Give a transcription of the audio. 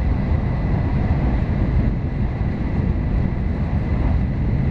(no speech)